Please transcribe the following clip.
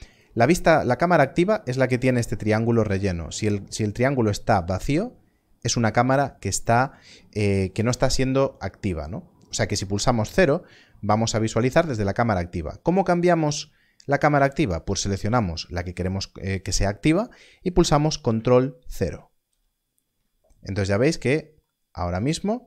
La cámara activa es la que tiene este triángulo relleno. Si el triángulo está vacío, es una cámara que no está siendo activa, ¿no? O sea que si pulsamos 0, vamos a visualizar desde la cámara activa. ¿Cómo cambiamos la cámara activa? Pues seleccionamos la que queremos que sea activa y pulsamos control 0. Entonces ya veis que ahora mismo